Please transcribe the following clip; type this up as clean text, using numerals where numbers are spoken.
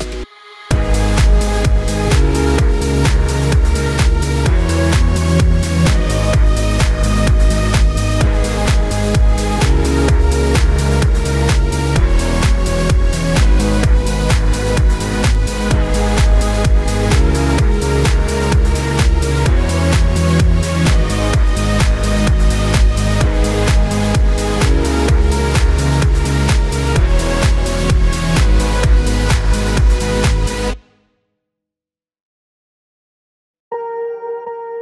(no speech)